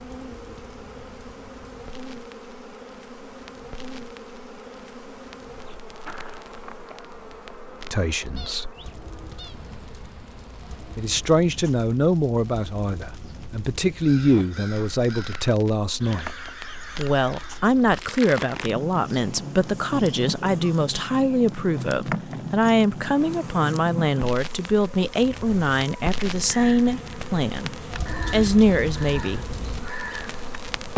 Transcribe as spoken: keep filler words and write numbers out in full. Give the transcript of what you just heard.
It is strange to know no more about either, and particularly you, than I was able to tell last night. Well, I'm not clear about the allotments, but the cottages I do most highly approve of, and I am coming upon my landlord to build me eight or nine after the same plan, as near as may be.